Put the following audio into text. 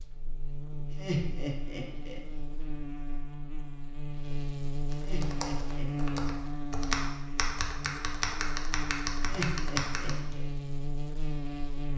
(no speech)